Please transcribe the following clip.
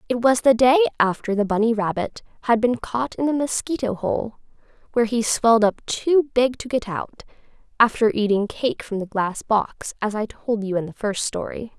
It was the day after the bunny rabbit had been caught in the mosquito hole, where he swelled up too big to get out, after eating cake from the glass box, as I told you in the first story.